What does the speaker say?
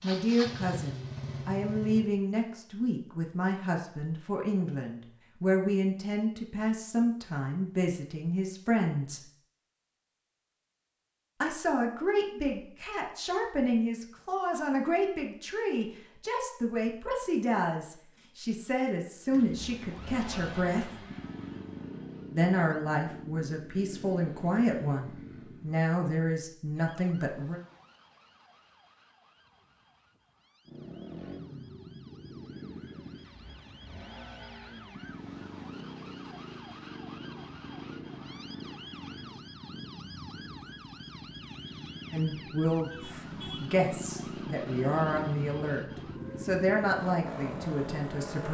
My dear cousin, I am leaving next week with my husband for England, where we intend to pass some time visiting his friends. I saw a great big cat sharpening his claws on a great big tree, just the way Pussy does," she said as soon as she could catch her breath. "Then our life was a peaceful and quiet one. Now there is nothing but and we'll guess that we are on the alert, so they're not likely to attempt a surprise.